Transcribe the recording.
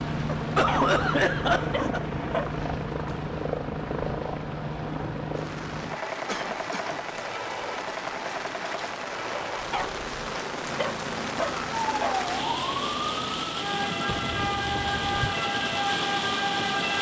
(no speech)